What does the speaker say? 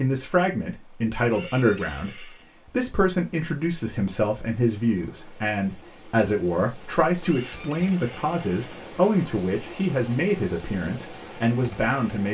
In this fragment, entitled Underground, this person introduces himself and his views, and, as it were, tries to explain the causes owing to which he has made his appearance and was bound to make